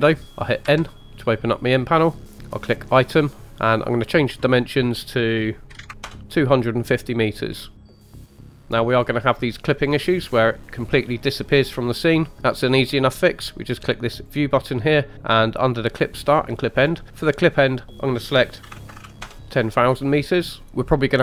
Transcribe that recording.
No, I'll hit N to open up my in panel. I'll click item and I'm going to change the dimensions to 250 meters. Now we are going to have these clipping issues where it completely disappears from the scene. That's an easy enough fix. We just click this view button here and under the clip start and clip end. For the clip end I'm going to select 10,000 meters. We're probably going to